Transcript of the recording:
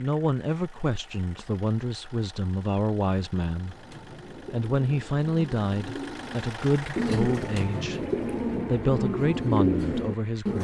No one ever questioned the wondrous wisdom of our wise man, and when he finally died, at a good old age, they built a great monument over his grave.